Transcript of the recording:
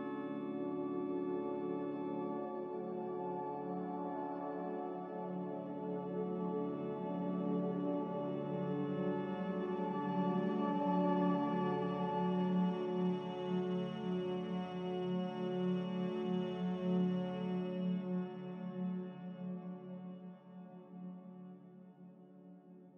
(no speech)